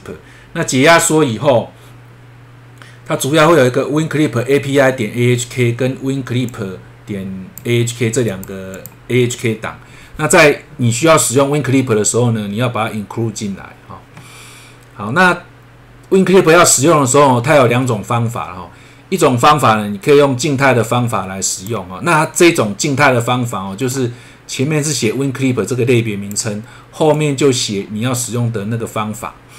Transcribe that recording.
那解压缩以后，它主要会有一个 WinClip API 点 AHK 跟 WinClip 点 AHK 这两个 AHK 档。那在你需要使用 WinClip 的时候呢，你要把它 include 进来哈。好，那 WinClip 要使用的时候，它有2种方法哈。一种方法呢，你可以用静态的方法来使用哦。那这种静态的方法哦，就是前面是写 WinClip 这个类别名称，后面就写你要使用的那个方法。